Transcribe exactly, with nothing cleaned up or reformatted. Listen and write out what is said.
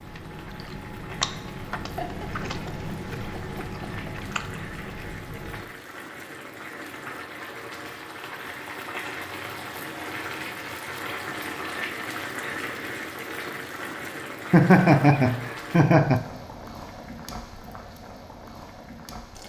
(no speech)